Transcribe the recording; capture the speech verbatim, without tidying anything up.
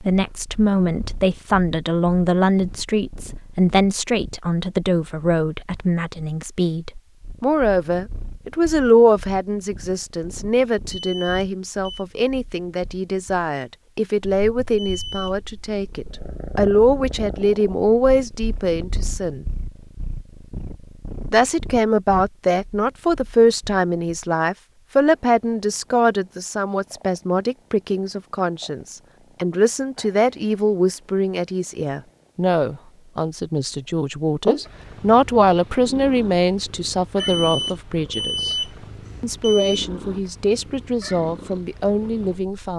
The next moment they thundered along the London streets, and then straight onto the Dover Road at maddening speed. Moreover, it was a law of Haddon's existence never to deny himself of anything that he desired, if it lay within his power to take it, a law which had led him always deeper into sin. Thus it came about that, not for the first time in his life, Philip Haddon discarded the somewhat spasmodic prickings of conscience, and listened to that evil whispering at his ear. "No," answered Mister George Waters, "not while a prisoner remains to suffer the wrath of prejudice." Inspiration for his desperate resolve from the only living founder.